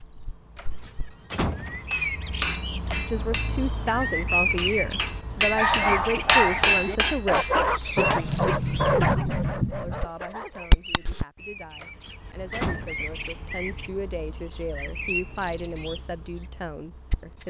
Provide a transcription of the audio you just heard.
It is worth 2,000 francs a year, so that I should be a great fool to run such a risk. Miller saw by his tone he would be happy to die, and as every prisoner was worth 10 sous a day to his jailer, he replied in a more subdued tone.